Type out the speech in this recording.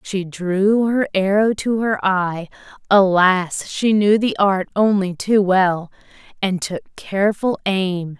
She drew her arrow to her eye. Alas, she knew the art only too well, and took careful aim.